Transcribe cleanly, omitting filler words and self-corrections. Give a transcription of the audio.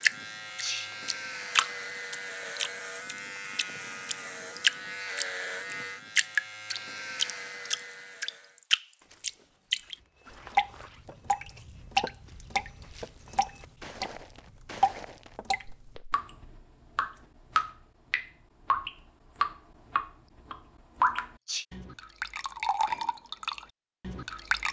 (no speech)